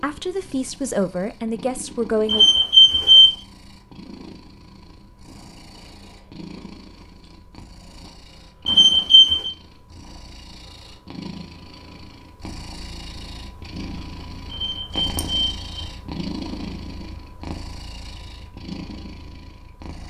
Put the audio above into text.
After the feast was over and the guests were going away,